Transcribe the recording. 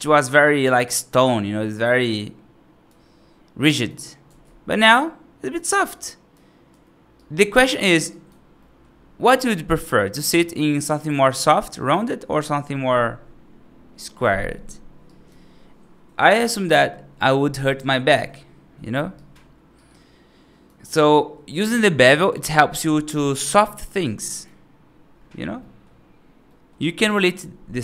was very like stone, you know, it's very rigid. But now it's a bit soft. The question is, what would you prefer? To sit in something more soft, rounded, or something more squared? I assume that I would hurt my back, you know? So using the bevel, it helps you to soft things, you know? You can relate this